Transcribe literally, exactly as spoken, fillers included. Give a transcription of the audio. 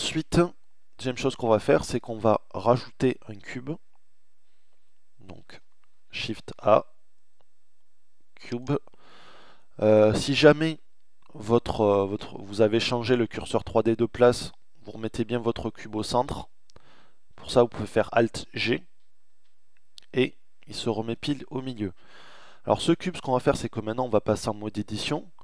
Ensuite, deuxième chose qu'on va faire, c'est qu'on va rajouter un cube. Donc, Shift A, cube. Euh, si jamais votre, euh, votre, vous avez changé le curseur trois D de place, vous remettez bien votre cube au centre. Pour ça, vous pouvez faire Alt G. Et il se remet pile au milieu. Alors ce cube, ce qu'on va faire, c'est que maintenant, on va passer en mode édition.